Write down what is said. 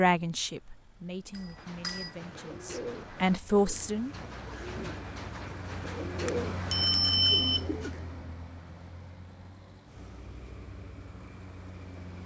dragon ship, mating with many adventures. And Thorsten?